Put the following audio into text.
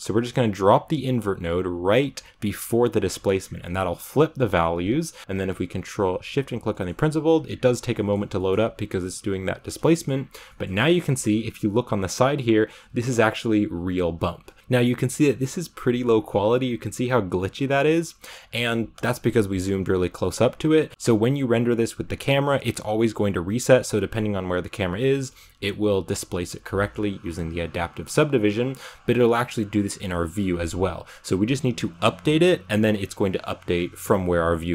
So we're just going to drop the invert node right before the displacement, and that'll flip the values. And then if we Control Shift and click on the principled, it does take a moment to load up because it's doing that displacement. But now you can see, if you look on the side here, this is actually real bump. Now you can see that this is pretty low quality. You can see how glitchy that is, and that's because we zoomed really close up to it. So when you render this with the camera, it's always going to reset. So depending on where the camera is, it will displace it correctly using the adaptive subdivision, but it'll actually do this in our view as well. So we just need to update it, and then it's going to update from where our view